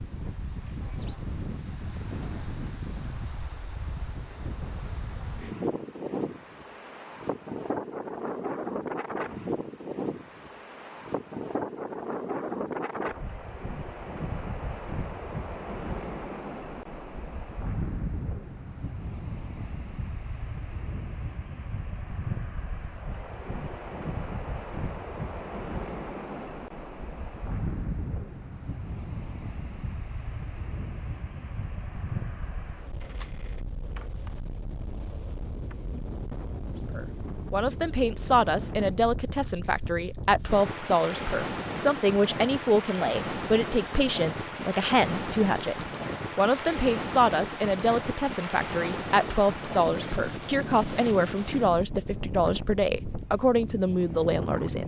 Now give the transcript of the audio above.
Per. One of them paints sawdust in a delicatessen factory at $12 per, something which any fool can lay, but it takes patience, like a hen, to hatch it. One of them paints sawdust in a delicatessen factory at $12 per. Here costs anywhere from $2 to $50 per day, according to the mood the landlord is in.